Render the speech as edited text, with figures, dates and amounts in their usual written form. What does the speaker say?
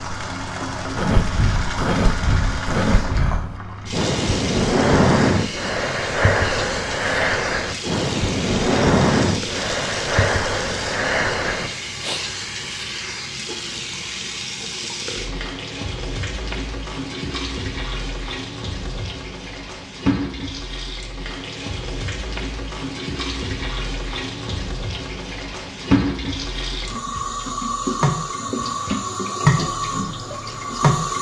(no speech)